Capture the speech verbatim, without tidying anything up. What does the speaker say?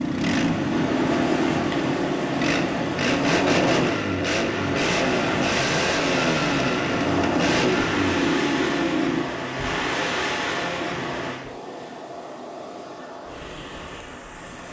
(no speech)